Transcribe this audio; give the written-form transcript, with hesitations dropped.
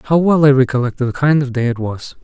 How well I recollect the kind of day it was.